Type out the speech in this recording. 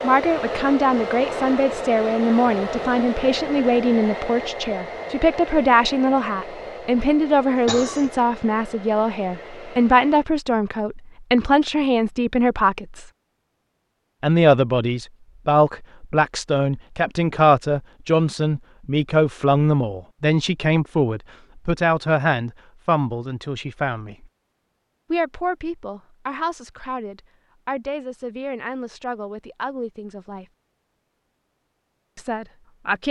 Margaret would come down the great sunbed stairway in the morning to find him patiently waiting in the porch chair. She picked up her dashing little hat and pinned it over her loose and soft mass of yellow hair, and buttoned up her storm coat, and plunged her hands deep in her pockets. And the other bodies, Balk, Blackstone, Captain Carter, Johnson, Miko flung them all. Then she came forward, put out her hand, fumbled until she found me. We are poor people. Our house is crowded. Our days a severe and endless struggle with the ugly things of life. I said, I can't